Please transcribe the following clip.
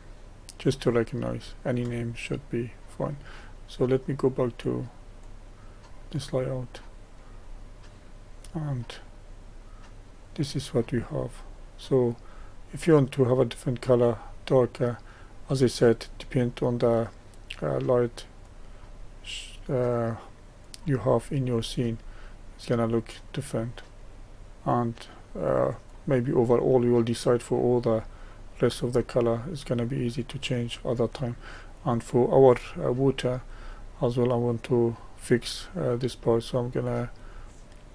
just to recognize. Any name should be fine. So let me go back to this layout, and this is what we have. So if you want to have a different color, darker, as I said, depend on the light you have in your scene, it's gonna look different. And maybe overall you will decide for all the rest of the color. It's gonna be easy to change at that time. And for our water as well, I want to fix this part, so I'm gonna